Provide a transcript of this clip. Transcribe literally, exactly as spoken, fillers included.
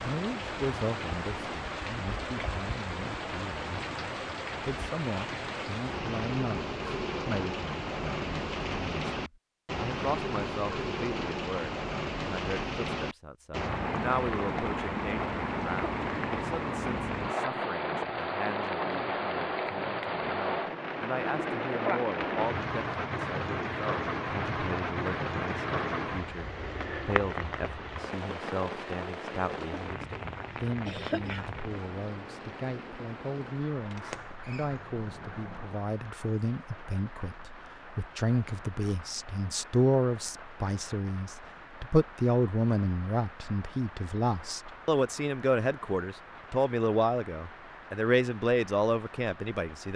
was auch anders. It's somewhat lying on maybe. I had lost myself completely at work, and I heard footsteps outside. Now we were approaching danger ground. A sudden sense of suffering as if the hands of the ignorant came to my help, and I asked to hear more with all the deference I really felt and contemplated the work of myself in the future. Failed in effort to see himself standing stoutly in the midst of me. Then they began to pour rogues to gape like old murons, and I caused to be provided for them a banquet, with drink of the best, and store of spiceries, to put the old woman in rut and heat of lust. Well, what seen him go to headquarters told me a little while ago, and they're raising blades all over camp. Anybody can see that.